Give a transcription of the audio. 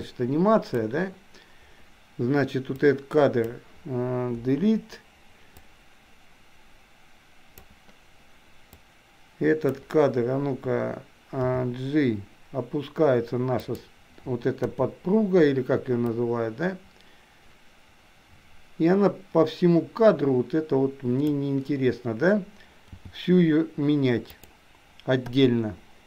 Анимация, да? Значит, вот этот кадр delete. Этот кадр, а ну-ка, G, опускается наша вот эта подпруга, или как ее называют, да? И она по всему кадру, вот это вот мне не интересно, да? Всю ее менять отдельно.